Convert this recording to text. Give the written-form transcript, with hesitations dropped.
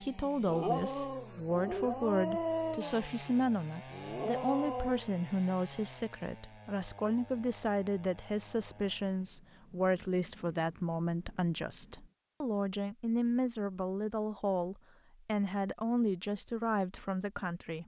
He told all this, word for word, to Sofya Semyonovna, the only person who knows his secret. Raskolnikov decided that his suspicions were, at least for that moment, unjust. Lodging in a miserable little hole, and had only just arrived from the country.